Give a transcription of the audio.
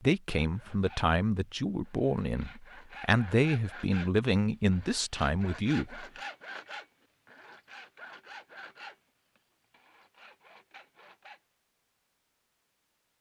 They came from the time that you were born in, and they have been living in this time with you.